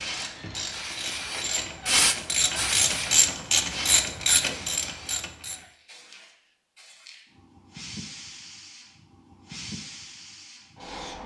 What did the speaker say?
(no speech)